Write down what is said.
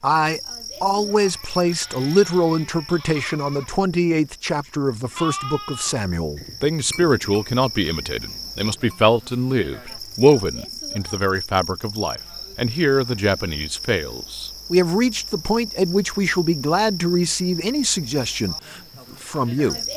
I always placed a literal interpretation on the 28th chapter of the first book of Samuel. Things spiritual cannot be imitated. They must be felt and lived, woven into the very fabric of life. And here the Japanese fails. We have reached the point at which we shall be glad to receive any suggestion from you.